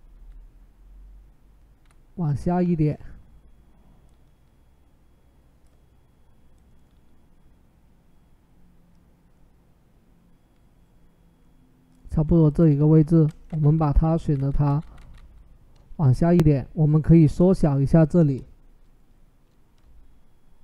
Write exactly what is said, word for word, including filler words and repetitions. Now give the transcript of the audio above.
往下一点，差不多这一个位置，我们把它选择它，往下一点，我们可以缩小一下这里。